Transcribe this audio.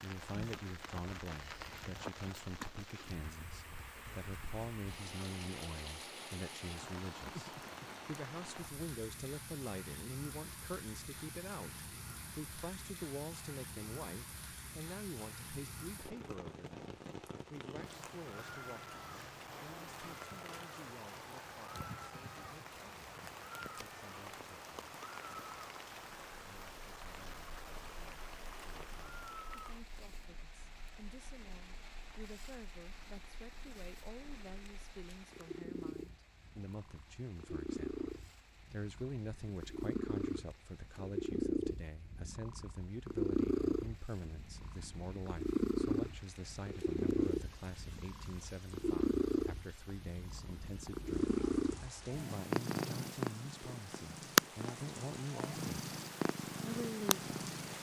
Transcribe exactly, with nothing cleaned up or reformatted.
you will find that you have drawn a blank, that she comes from Topeka, Kansas, that her pa made his money in the oil, and that she is religious. We've a house with windows to let the light in, and you want curtains to keep it out. We've plastered the walls to make them white, and now you want to paste blue paper over them. We've waxed floors to walk on, and you must have two dollars a yard for a carpet, so if you make and this alone, with a fervor that swept away all rebellious feelings from her mind. In the month of June, for example, there is really nothing which quite conjures up for the college youth of today a sense of the mutability and impermanence of this mortal life, so much as the sight of a member of the class of eighteen seventy-five, after three days' intensive drilling. I stand by Andrew Johnson and his policy, and I don't want you off it. I will leave.